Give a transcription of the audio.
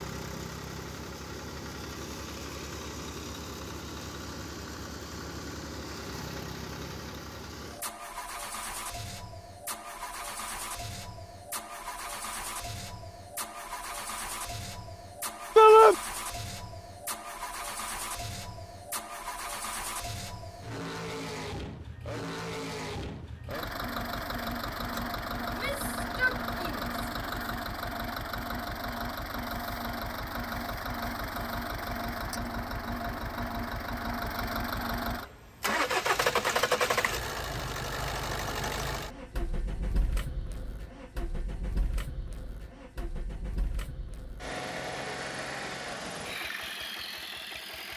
(no speech)